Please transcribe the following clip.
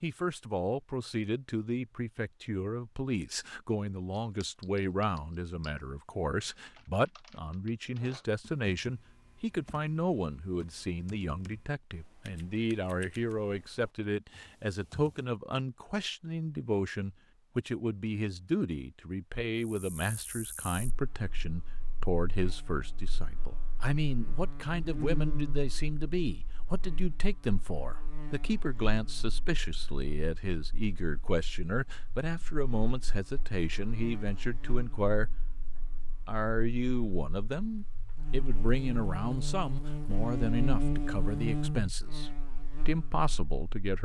He first of all proceeded to the Prefecture of Police, going the longest way round as a matter of course, but on reaching his destination, he could find no one who had seen the young detective. Indeed, our hero accepted it as a token of unquestioning devotion, which it would be his duty to repay with a master's kind protection toward his first disciple. I mean, what kind of women did they seem to be? What did you take them for? The keeper glanced suspiciously at his eager questioner, but after a moment's hesitation he ventured to inquire, "Are you one of them? It would bring in a round sum, more than enough to cover the expenses." Impossible to get